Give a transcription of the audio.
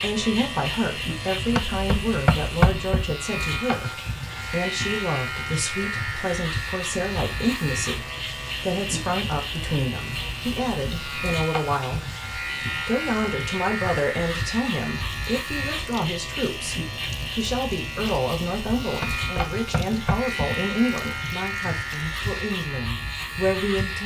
and she had by heart every kind word that Lord George had said to her, and she loved the sweet, pleasant, Corsair-like intimacy that had sprung up between them. He added, in a little while, "Go yonder to my brother, and tell him, if he withdraw his troops, he shall be Earl of Northumberland, and rich and powerful in England. My husband for England, where we intend